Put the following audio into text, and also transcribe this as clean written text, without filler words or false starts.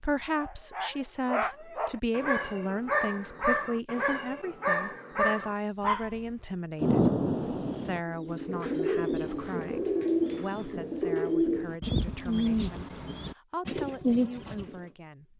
"Perhaps," she said, "to be able to learn things quickly isn't everything." But as I have already intimated, Sarah was not in the habit of crying. "Well," said Sarah with courage and determination, "I'll tell it to you over again.